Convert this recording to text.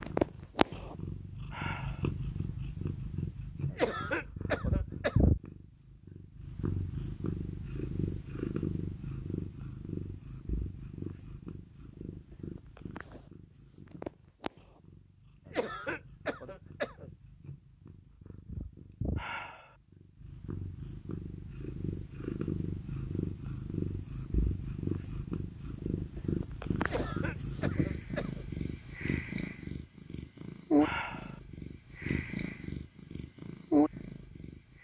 (no speech)